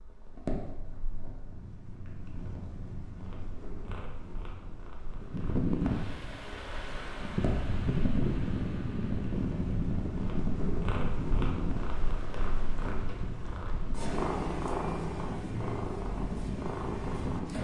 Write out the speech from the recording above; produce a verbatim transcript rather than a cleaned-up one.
(no speech)